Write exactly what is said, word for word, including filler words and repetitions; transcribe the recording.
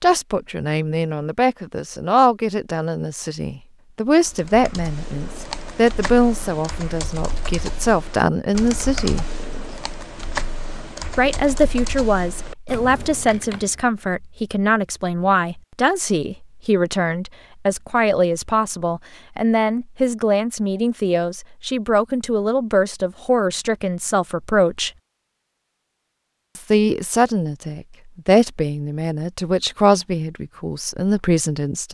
Just put your name then on the back of this and I'll get it done in the city. The worst of that matter is that the bill so often does not get itself done in the city. Bright as the future was, it left a sense of discomfort. He could not explain why. Does he? He returned, as quietly as possible, and then, his glance meeting Theo's, she broke into a little burst of horror-stricken self-reproach. The sudden attack, that being the manner to which Crosby had recourse in the present instance.